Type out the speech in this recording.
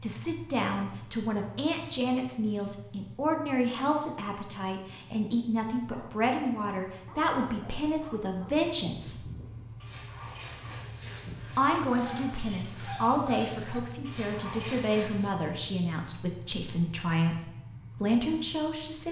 to sit down to one of Aunt Janet's meals in ordinary health and appetite and eat nothing but bread and water, that would be penance with a vengeance. I'm going to do penance all day for coaxing Sarah to disobey her mother, she announced with chastened triumph. Lantern show, she said.